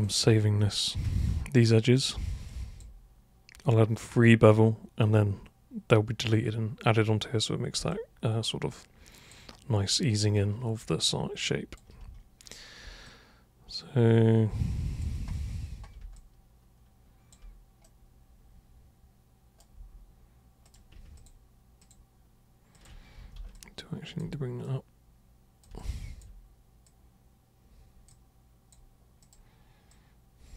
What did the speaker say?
I'm saving these edges. I'll add 3 bevel and then they'll be deleted and added onto here, so it makes that sort of nice easing in of the shape. So do I actually need to bring that up?